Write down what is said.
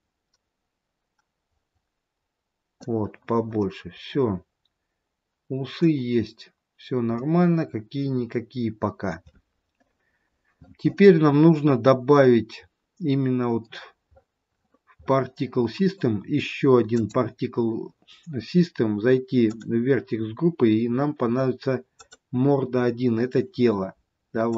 Вот, побольше. Все. Усы есть. Все нормально. Какие-никакие пока. Теперь нам нужно добавить именно вот в Particle System еще один Particle System. Зайти в Vertex группы, и нам понадобится морда 1. Это тело. Давай.